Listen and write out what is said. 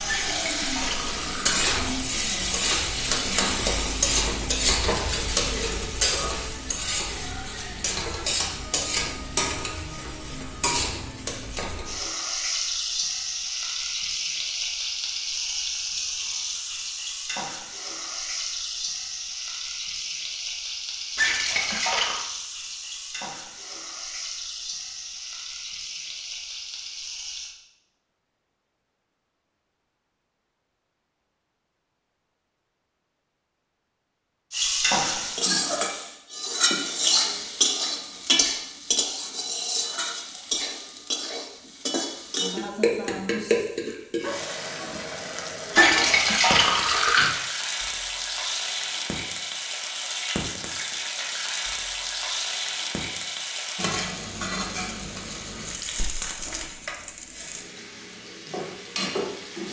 (no speech)